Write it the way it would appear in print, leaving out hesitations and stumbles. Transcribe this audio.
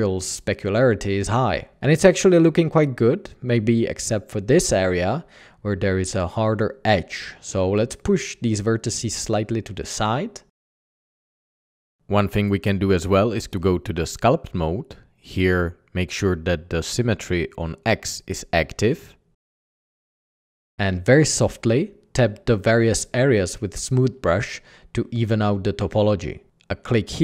specularity is high. And it's actually looking quite good, maybe except for this area where there is a harder edge. So let's push these vertices slightly to the side. One thing we can do as well is to go to the sculpt mode. Here, make sure that the symmetry on X is active. And very softly tap the various areas with smooth brush to even out the topology. A click